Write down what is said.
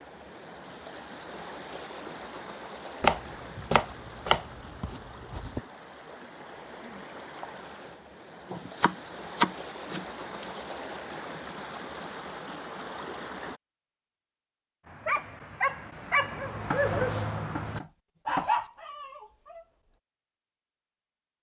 (no speech)